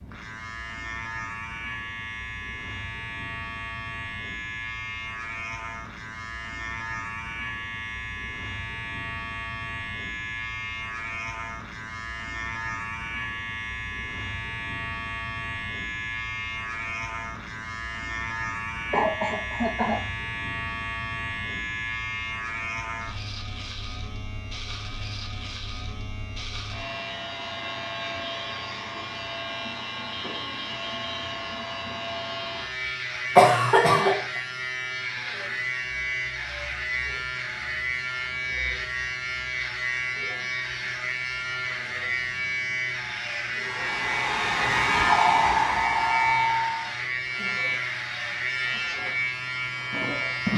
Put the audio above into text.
(no speech)